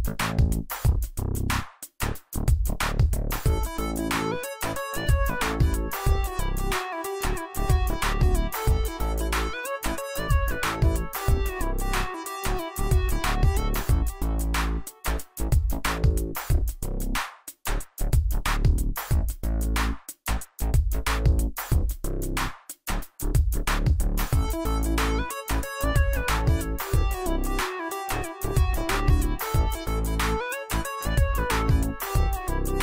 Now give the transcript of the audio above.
(no speech)